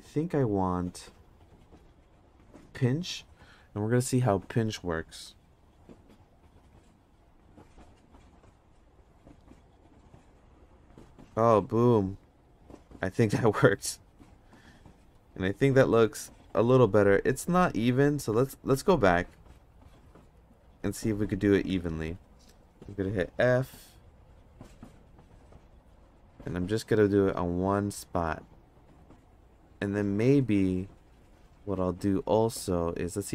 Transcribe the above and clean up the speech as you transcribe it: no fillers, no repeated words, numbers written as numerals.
think I want pinch, and we're going to see how pinch works. Oh, boom. I think that worked. And I think that looks a little better. It's not even, so let's go back and see if we could do it evenly. I'm going to hit F. And I'm just going to do it on one spot. And then maybe what I'll do also is, let's see